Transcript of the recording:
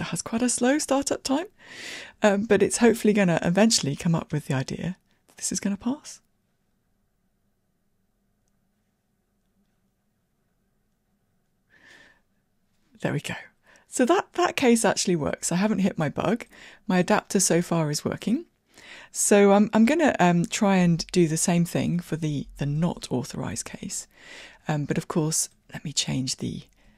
has quite a slow startup time, but it's hopefully going to eventually come up with the idea that this is going to pass. There we go. So that case actually works. I haven't hit my bug. My adapter so far is working. So I'm going to try and do the same thing for the not authorized case. But of course, let me change the